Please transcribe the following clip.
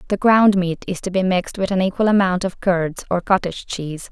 The ground meat is to be mixed with an equal amount of curds or cottage cheese.